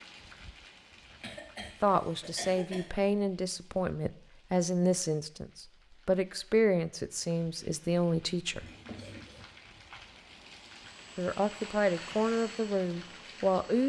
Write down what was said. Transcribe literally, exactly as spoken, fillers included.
thought was to save you pain and disappointment, as in this instance, but experience, it seems, is the only teacher. Her occupied a corner of the room, while